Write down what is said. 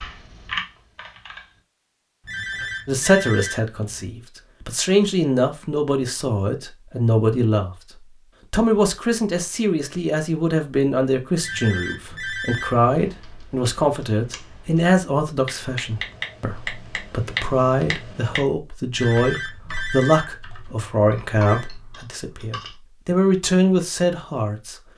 The satirist had conceived, but strangely enough nobody saw it and nobody laughed. Tommy was christened as seriously as he would have been under a Christian roof, and cried and was comforted in as orthodox fashion. But the pride, the hope, the joy, the luck of Roaring Camp had disappeared. They were returning with sad hearts,